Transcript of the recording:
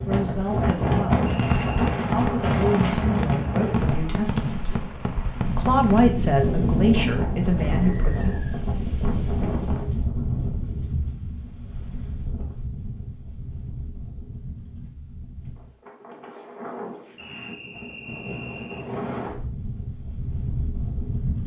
Roosevelt says it was. Also the Holy Testament wrote the New Testament. Claude White says a glacier is a man who puts it.